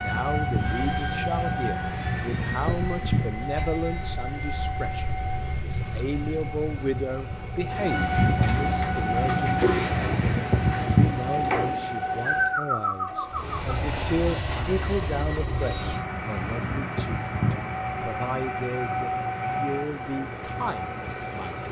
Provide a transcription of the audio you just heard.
Now the reader shall hear with how much benevolence and discretion this amiable widow behaved on this emergency. You know how she wiped her eyes, as the tears trickled down afresh her lovely cheek, provided you'll be kind, my